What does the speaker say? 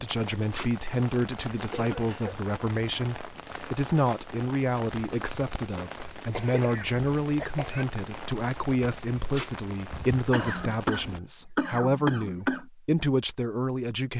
judgment be tendered to the disciples of the Reformation, it is not in reality accepted of, and men are generally contented to acquiesce implicitly in those establishments, however new, into which their early education